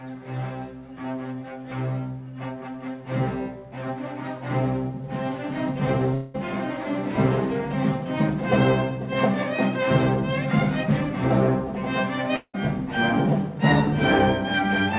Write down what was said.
(no speech)